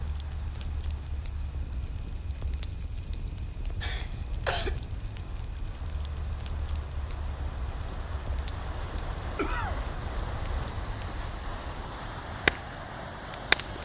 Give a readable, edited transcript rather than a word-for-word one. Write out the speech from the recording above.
(no speech)